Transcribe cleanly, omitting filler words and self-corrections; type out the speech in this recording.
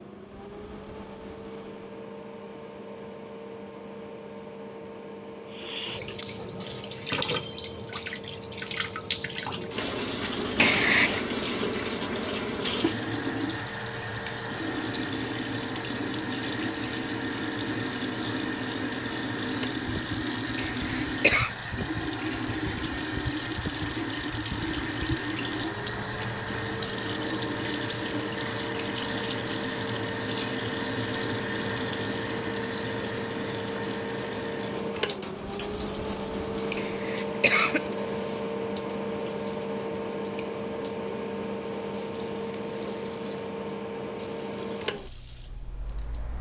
(no speech)